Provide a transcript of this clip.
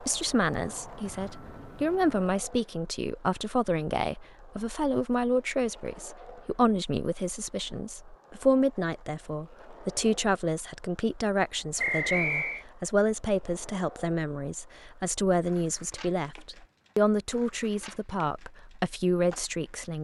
"Mistress Manners," he said, "you remember my speaking to you after Fotheringay of a fellow of my Lord Shrewsbury's, who honoured me with his suspicions?" Before midnight, therefore, the two travellers had complete directions for their journey, as well as papers to help their memories as to where the news was to be left. Beyond the tall trees of the park, a few red streaks lingered.